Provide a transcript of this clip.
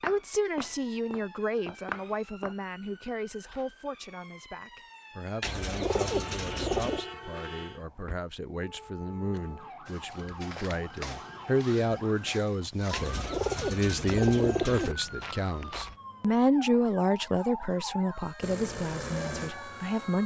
I would sooner see you in your grave than the wife of a man who carries his whole fortune on his back. Perhaps the untroubled world stops the party, or perhaps it waits for the moon, which will be bright, and here the outward show is nothing. It is the inward purpose that counts. The man drew a large leather purse from the pocket of his blouse and answered, I have money.